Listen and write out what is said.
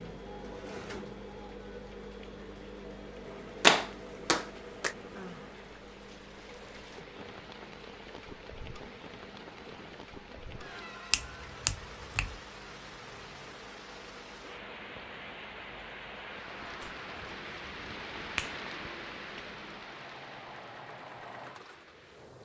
(no speech)